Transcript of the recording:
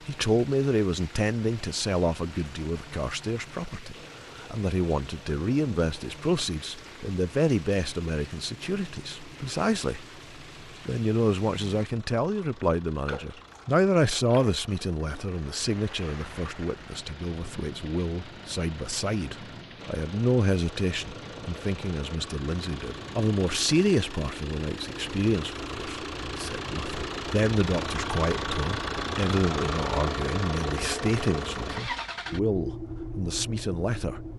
He told me that he was intending to sell off a good deal of Carstairs property, and that he wanted to reinvest his proceeds in the very best American securities. Precisely. Then you know as much as I can tell you, replied the manager. Neither I saw the Smeaton letter and the signature of the first witness to Gilverthwaite's will side by side. I had no hesitation in thinking, as Mr. Lindsay did, of the more serious part of the night's experience, of course. He said nothing. Then the doctor's quiet tone, evidently not arguing, merely stating something. The will and the Smeaton letter